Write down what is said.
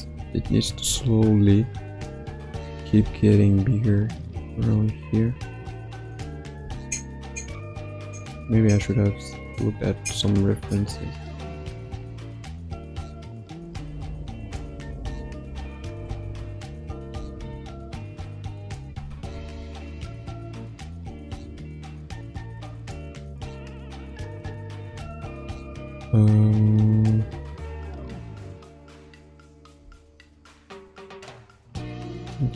It needs to slowly keep getting bigger around here. Maybe I should have looked at some references.